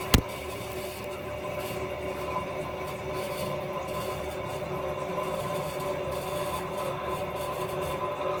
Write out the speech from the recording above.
(no speech)